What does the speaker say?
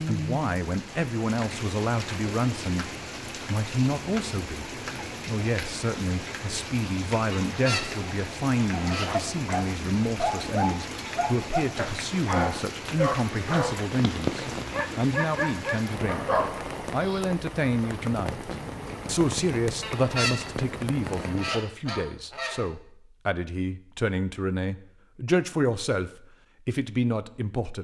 And why, when everyone else was allowed to be ransomed, might he not also be? Oh yes, certainly, a speedy, violent death would be a fine means of deceiving these remorseless enemies who appeared to pursue him with such incomprehensible vengeance. And now eat and drink. I will entertain you tonight. So serious that I must take leave of you for a few days. So, added he, turning to Renée, judge for yourself, if it be not important.